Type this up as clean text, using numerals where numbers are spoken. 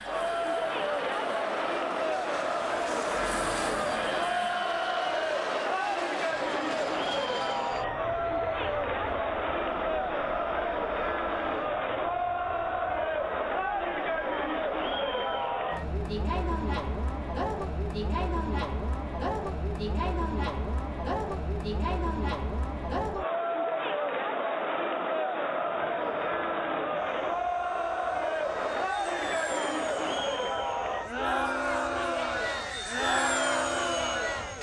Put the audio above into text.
(no speech)